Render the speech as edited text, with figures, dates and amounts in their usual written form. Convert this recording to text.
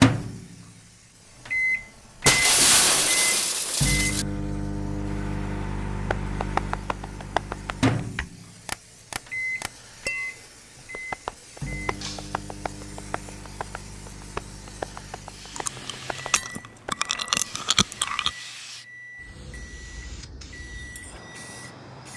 (no speech)